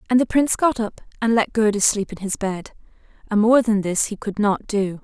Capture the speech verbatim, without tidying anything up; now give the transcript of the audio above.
And the prince got up and let Gerda sleep in his bed, and more than this he could not do.